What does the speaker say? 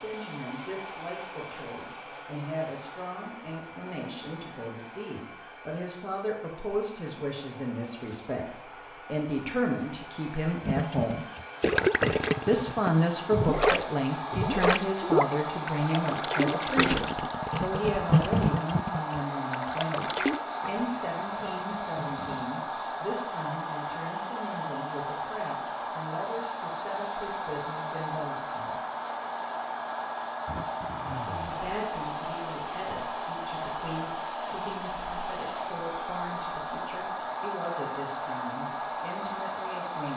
Benjamin, disliked the trade and had a strong inclination to go to sea, but his father opposed his wishes in this respect and determined to keep him at home. This fondness for books at length determined his father to bring him up as a printer, though he had already one son and one apprentice. In 1717, this son returned from England with a press and letters to set up his business in Boston. It's a bad thing to be lightheaded, answered the queen, thinking the prophetic so far into the future. He was at this time intimately acquainted